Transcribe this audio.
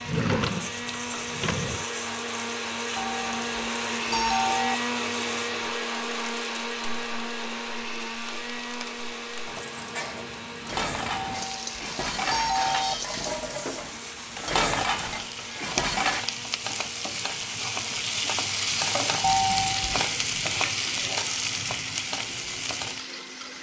(no speech)